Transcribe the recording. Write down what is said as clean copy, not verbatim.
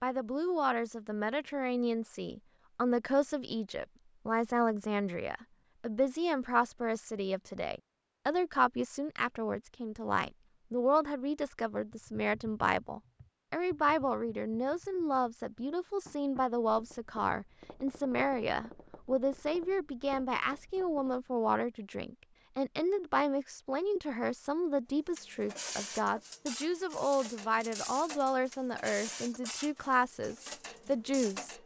By the blue waters of the Mediterranean Sea, on the coast of Egypt, lies Alexandria, a busy and prosperous city of today. Other copies soon afterwards came to light. The world had rediscovered the Samaritan Bible. Every Bible reader knows and loves that beautiful scene by the well of Sychar in Samaria, where the Savior began by asking a woman for water to drink, and ended by explaining to her some of the deepest truths of God. The Jews of old divided all dwellers on the earth into two classes: the Jews